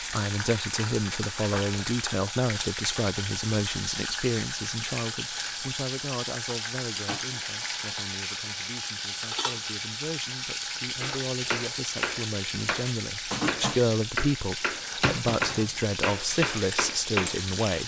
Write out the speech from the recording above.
I am indebted to him for the following detailed narrative describing his emotions and experiences in childhood, which I regard as of very great interest, not only as a contribution to the psychology of inversion, but to the embryology of the sexual emotions generally. Girl of the people, but his dread of syphilis stood in the way.